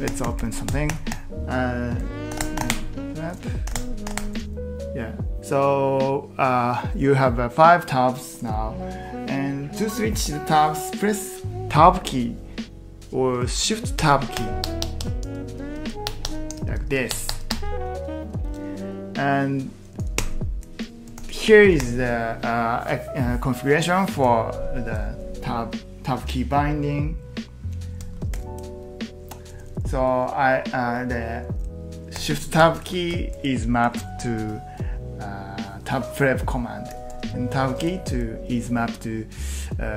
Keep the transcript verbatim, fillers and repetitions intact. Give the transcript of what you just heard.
let's open something. Uh, that. Yeah, so uh, you have uh, five tabs now, and to switch the tabs, press tab key or shift tab key like this. And here is the uh, uh, configuration for the tab tab key binding. So I uh, the shift tab key is mapped to uh, tab prep command, and tab key to is mapped to uh,